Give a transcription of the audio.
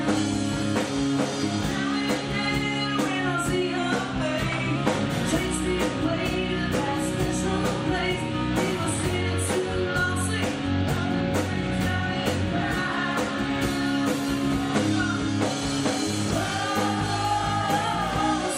(no speech)